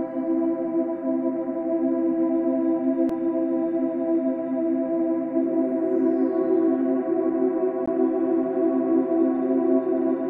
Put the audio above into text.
(no speech)